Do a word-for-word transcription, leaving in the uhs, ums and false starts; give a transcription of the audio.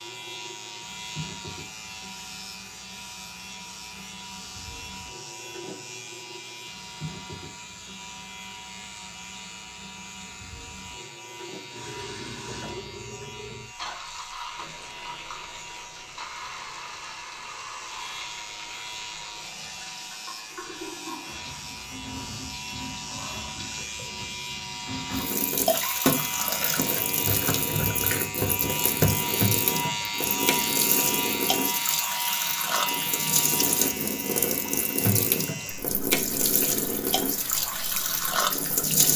(no speech)